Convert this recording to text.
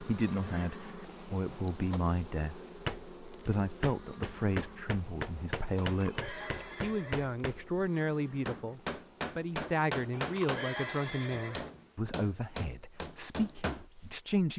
he did not add, "or it will be my death," but I felt that the phrase trembled on his pale lips. He was young, extraordinarily beautiful, but he staggered and reeled like a drunken man. He was overhead, speaking, exchanging